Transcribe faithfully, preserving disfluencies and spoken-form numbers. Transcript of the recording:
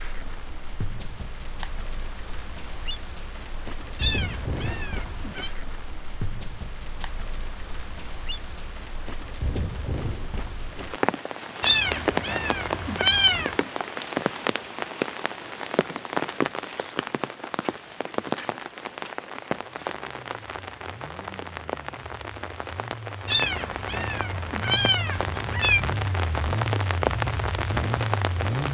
(no speech)